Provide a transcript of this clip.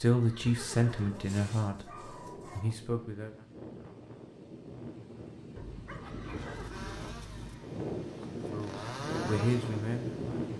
Still the chief's sentiment in her heart, and he spoke with her. We're his, remember?